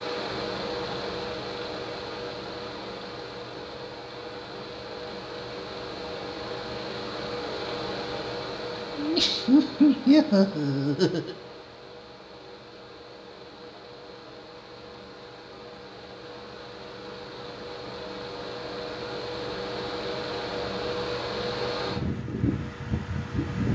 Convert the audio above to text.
(no speech)